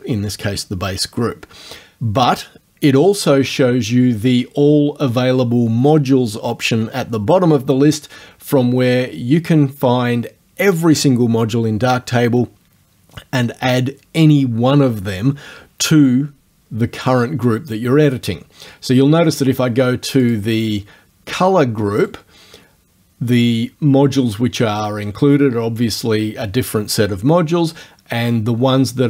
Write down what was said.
in this case, the base group. But it also shows you the all available modules option at the bottom of the list, from where you can find every single module in Darktable and add any one of them to the current group that you're editing. So you'll notice that if I go to the color group, the modules which are included are obviously a different set of modules, and the ones that